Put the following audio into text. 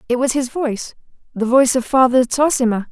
It was his voice, the voice of Father Zosima.